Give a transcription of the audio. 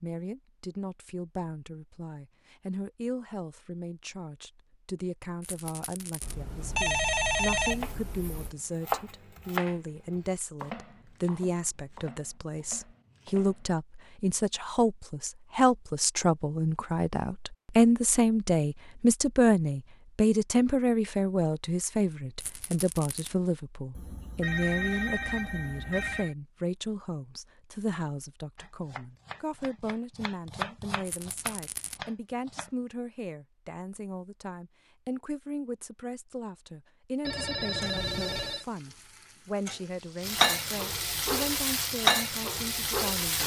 Marian did not feel bound to reply, and her ill health remained charged to the account of our unlucky atmosphere. Nothing could be more deserted, lonely, and desolate than the aspect of this place. He looked up in such hopeless, helpless trouble and cried out. And the same day, Mr. Burney bade a temporary farewell to his favourite and departed for Liverpool, and Marian accompanied her friend Rachel Holmes to the house of Dr. Coleman. Took off her bonnet and mantle and laid them aside, and began to smooth her hair, dancing all the time, and quivering with suppressed laughter in anticipation of her fun. When she had arranged her dress, she went downstairs and passed into the dining